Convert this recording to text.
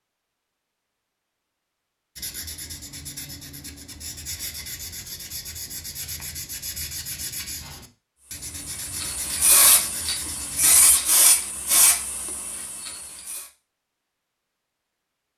(no speech)